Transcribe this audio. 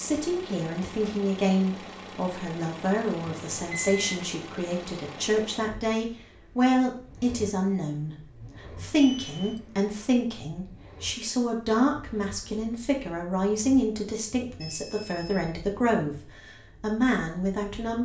Sitting here and thinking again of her lover, or of the sensation she had created at church that day, well, it is unknown. Thinking and thinking, she saw a dark masculine figure arising into distinctness at the further end of the grove, a man without an umbrella.